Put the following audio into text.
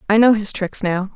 I know his tricks now.